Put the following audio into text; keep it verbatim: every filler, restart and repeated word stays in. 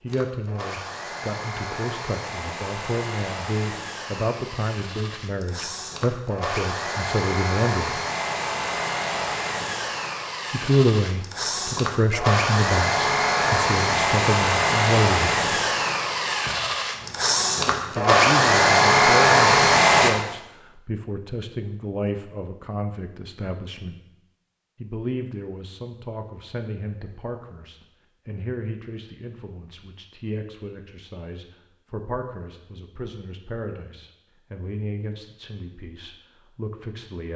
He got to know, got into close touch with a Gulfport man who, about the time of Dirk's marriage, left Gulfport and settled in London. He threw it away, took a fresh one from the box, and slowly struck a match and lighted it. It was usually only twelve minutes of suspense before testing the life of a convict establishment. He believed there was some talk of sending him to Parkhurst, and here he traced the influence which T X would exercise, for Parkhurst was a prisoner's paradise, and leaning against the chimney-piece, looked fixedly